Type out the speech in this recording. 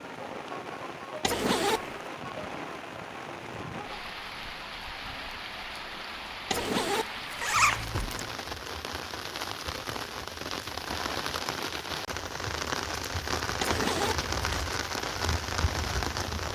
(no speech)